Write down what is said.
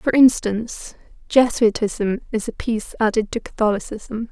For instance, Jesuitism is a piece added to Catholicism.